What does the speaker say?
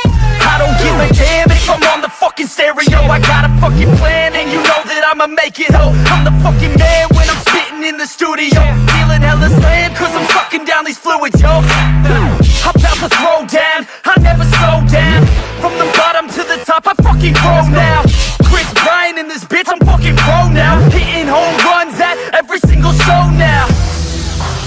I don't give a damn if I'm on the fucking stereo. I got a fucking plan and you know that I'ma make it. Oh, I'm the fucking man when I'm spitting in the studio. Feeling hella slam cause I'm sucking down these fluids, yo. I'm about to throw down, I never slow down. From the bottom to the top, I fucking grow now. Chris Bryant in this bitch, I'm fucking pro now. Hitting home runs at every single show now.